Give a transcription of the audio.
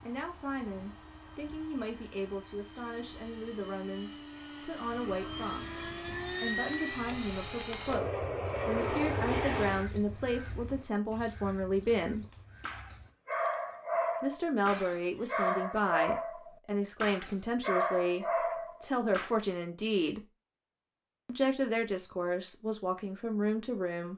And now Simon, thinking he might be able to astonish and elude the Romans, put on a white frock, and buttoned upon him a purple cloak, and appeared out of the grounds in the place where the temple had formerly been. Mr. Melbury was standing by, and exclaimed contemptuously, "Tell her fortune, indeed!" The subject of their discourse was walking from room to room,